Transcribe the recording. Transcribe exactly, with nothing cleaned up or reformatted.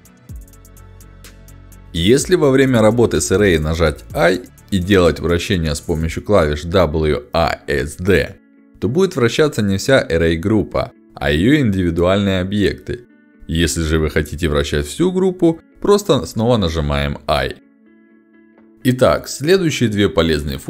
Если во время работы с Array нажать I и делать вращение с помощью клавиш дабл ю а эс ди, то будет вращаться не вся Array группа, а ее индивидуальные объекты. Если же вы хотите вращать всю группу, просто снова нажимаем I. Итак, следующие две полезные функции